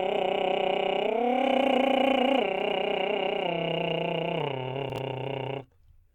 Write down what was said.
(no speech)